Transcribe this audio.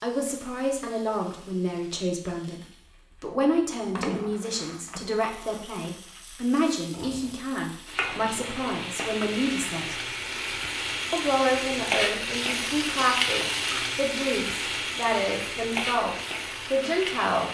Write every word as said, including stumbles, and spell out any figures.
I was surprised and alarmed when Mary chose Brandon, but when I turned to the musicians to direct their play, imagine, if you can, my surprise when the leader said, "The dwellers in the earth into two classes, the Jews, that is, themselves, the Gentiles,